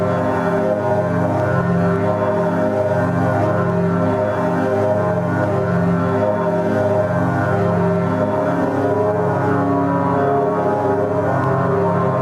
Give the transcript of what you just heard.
(no speech)